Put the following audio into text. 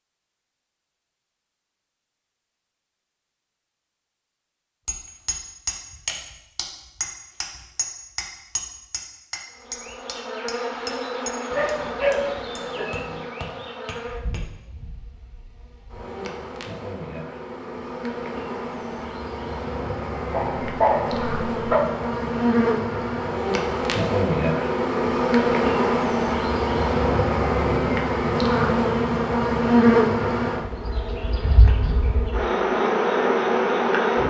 (no speech)